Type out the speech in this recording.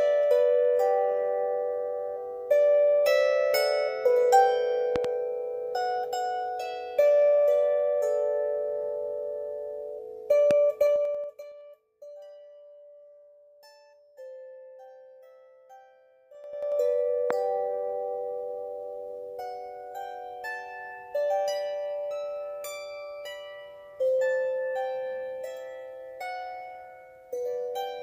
(no speech)